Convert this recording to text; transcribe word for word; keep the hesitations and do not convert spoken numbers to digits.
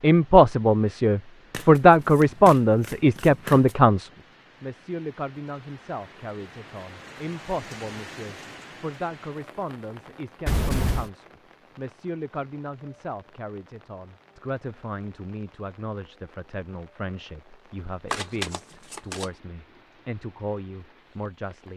Impossible, monsieur, for that correspondence is kept from the council. Monsieur le Cardinal himself carries it on. Impossible, monsieur, for that correspondence is kept from the council. Monsieur le Cardinal himself carries it on. It's gratifying to me to acknowledge the fraternal friendship you have evinced towards me, and to call you, more justly,